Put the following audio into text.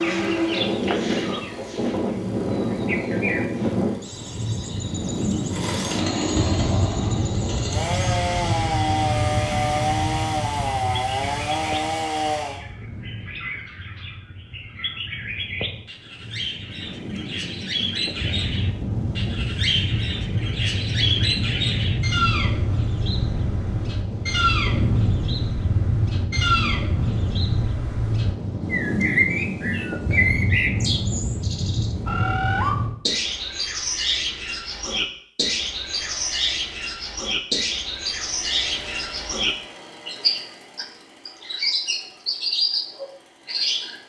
(no speech)